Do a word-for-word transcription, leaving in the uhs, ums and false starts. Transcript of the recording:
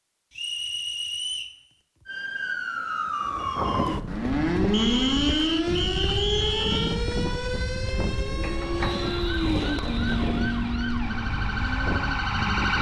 (no speech)